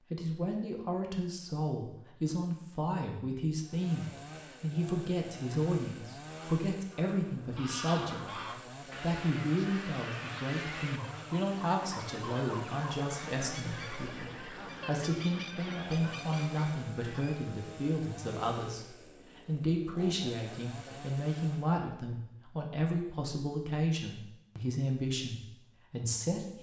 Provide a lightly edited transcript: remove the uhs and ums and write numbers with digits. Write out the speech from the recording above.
It is when the orator's soul is on fire with his theme, and he forgets his audience, forgets everything but his subject, that he really does a great thing. Do not have such a low and unjust estimate of people as to think they are bent on nothing but hurting the feelings of others, and depreciating and making light of them on every possible occasion. His ambition, and set